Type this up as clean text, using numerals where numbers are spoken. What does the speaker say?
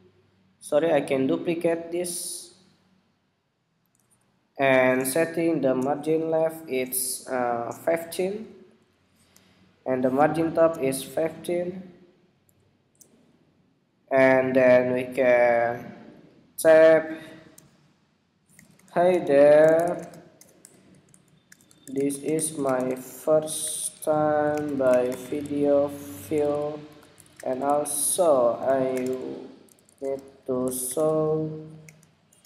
Sorry, I can duplicate this and setting the margin left it's 15 and the margin top is 15, and then we can type "Hi there, this is my first time by video view, and also I need to show